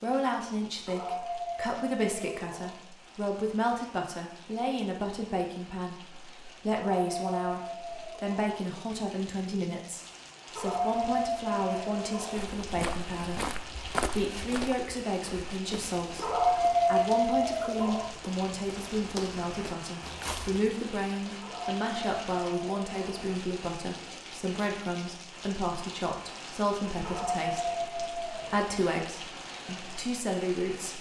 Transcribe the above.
Roll out an inch thick, cut with a biscuit cutter, rub with melted butter, lay in a buttered baking pan. Let raise 1 hour, then bake in a hot oven 20 minutes. Sift 1 pint of flour with 1 teaspoonful of baking powder. Beat 3 yolks of eggs with a pinch of salt. Add 1 pint of cream and 1 tablespoonful of melted butter. Remove the brain and mash up well with 1 tablespoonful of butter, some breadcrumbs and parsley chopped, salt and pepper to taste. Add 2 eggs, 2 celery roots